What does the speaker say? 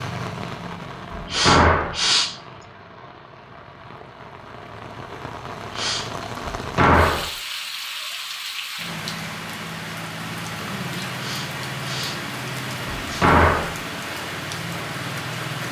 (no speech)